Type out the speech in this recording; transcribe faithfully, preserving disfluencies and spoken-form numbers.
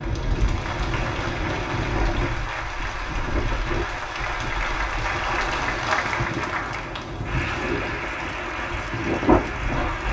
(no speech)